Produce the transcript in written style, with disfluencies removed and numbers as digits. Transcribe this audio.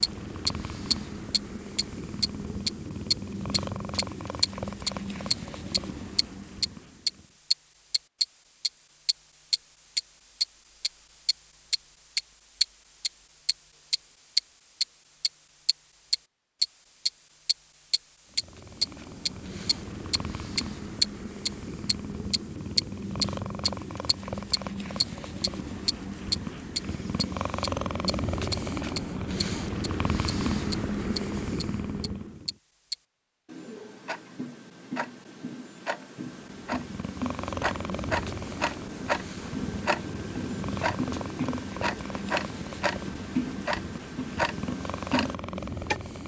(no speech)